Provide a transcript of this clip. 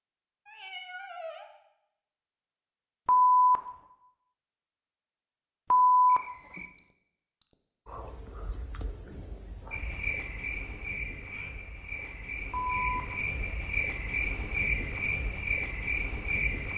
(no speech)